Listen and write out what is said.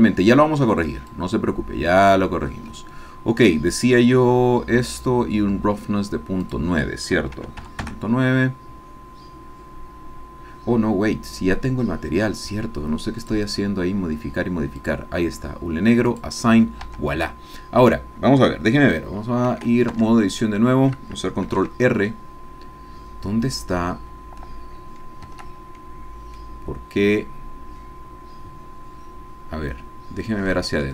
Ya lo vamos a corregir, no se preocupe, ya lo corregimos. Ok, decía yo esto y un roughness de 0.9, ¿cierto? 0.9. Oh, no, wait, si ya tengo el material, ¿cierto? No sé qué estoy haciendo ahí, modificar y modificar. Ahí está, hule negro, assign, voilà. Ahora, vamos a ver, déjenme ver. Vamos a ir modo edición de nuevo. Vamos a hacer control R. ¿Dónde está? ¿Por qué? A ver, déjenme ver hacia adentro.